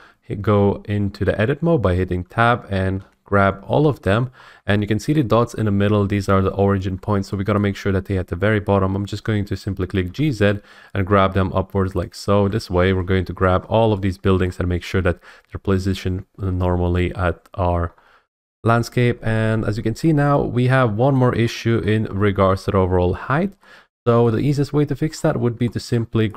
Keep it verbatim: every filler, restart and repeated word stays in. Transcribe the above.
go into the edit mode by hitting tab and grab all of them, and you can see the dots in the middle. These are the origin points, so we got to make sure that they at the very bottom. I'm just going to simply click G Z and grab them upwards like so. This way we're going to grab all of these buildings and make sure that they're positioned normally at our landscape. And as you can see now, we have one more issue in regards to the overall height. So the easiest way to fix that would be to simply